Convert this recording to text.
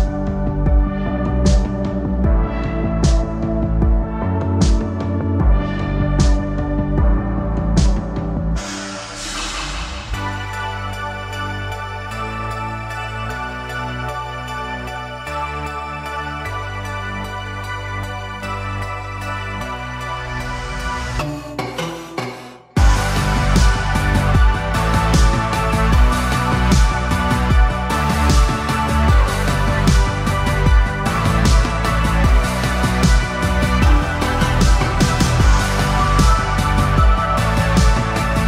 (no speech)